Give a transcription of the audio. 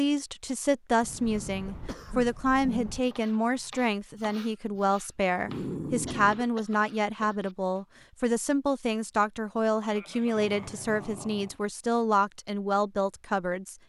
pleased to sit thus musing, for the climb had taken more strength than he could well spare. His cabin was not yet habitable, for the simple things Dr. Hoyle had accumulated to serve his needs were still locked in well-built cupboards